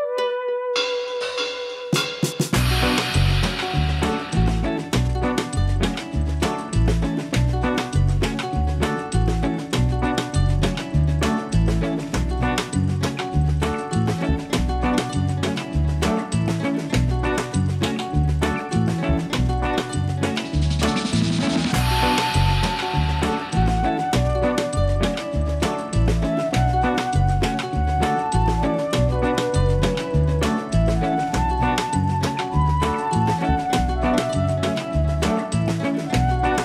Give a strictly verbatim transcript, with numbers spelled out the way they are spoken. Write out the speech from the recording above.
(no speech)